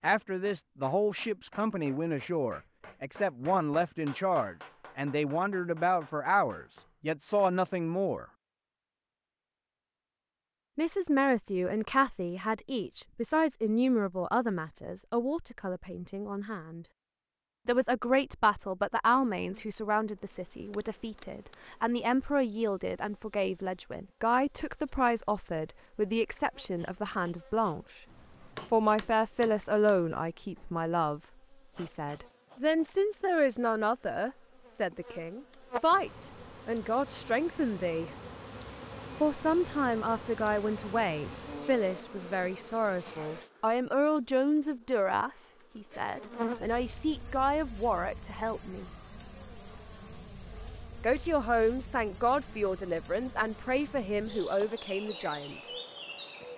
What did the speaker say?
After this, the whole ship's company went ashore, except one left in charge, and they wandered about for hours, yet saw nothing more. Mrs. Merrithew and Cathy had each, besides innumerable other matters, a watercolour painting on hand. There was a great battle, but the Almains who surrounded the city were defeated, and the Emperor yielded and forgave Ledgwin. Guy took the prize offered, with the exception of the hand of Blanche. "For my fair Phyllis alone I keep my love," he said. "Then since there is none other," said the king, "fight, and God strengthen thee." For some time after Guy went away, Phyllis was very sorrowful. "I am Earl Jones of Duras," he said, "and I seek Guy of Warwick to help me." "Go to your homes, thank God for your deliverance, and pray for him who overcame the giant."